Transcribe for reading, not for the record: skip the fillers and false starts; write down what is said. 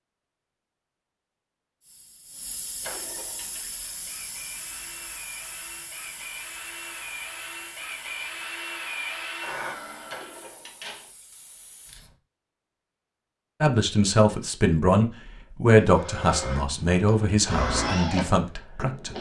Established himself at Spinbronn, where Dr. Hasselmoss made over his house and defunct practice.